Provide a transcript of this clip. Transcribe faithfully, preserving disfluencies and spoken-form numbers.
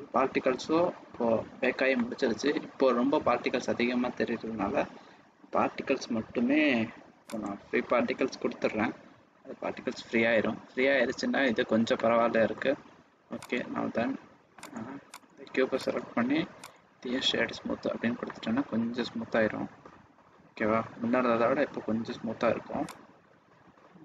பார்ட்டிகல்ஸும் இப்போது பேக்காகி முடிச்சிருச்சு. இப்போ ரொம்ப பார்ட்டிகல்ஸ் அதிகமாக தெரியுறதுனால பார்ட்டிகல்ஸ் மட்டுமே இப்போ நான் ஃப்ரீ பார்ட்டிகல்ஸ் கொடுத்துட்றேன். அது பார்ட்டிகல்ஸ் ஃப்ரீ ஆயிரும். ஃப்ரீ ஆயிடுச்சுன்னா இது கொஞ்சம் பரவாயில்ல இருக்குது. ஓகே, நான் தான் இந்த க்யூப்பை செலக்ட் பண்ணி இதையும் ஷேட் ஸ்மூத் அப்படின்னு கொடுத்துட்டேன்னா கொஞ்சம் ஸ்மூத்தாயிரும். ஓகேவா, முன்னாடி விட இப்போ கொஞ்சம் ஸ்மூத்தாக இருக்கும்.